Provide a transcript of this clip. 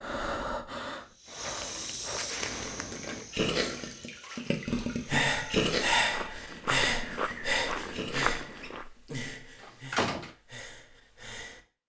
(no speech)